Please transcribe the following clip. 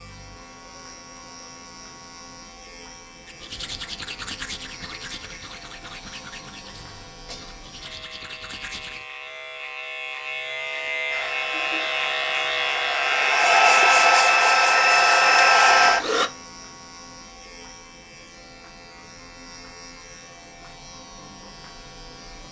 (no speech)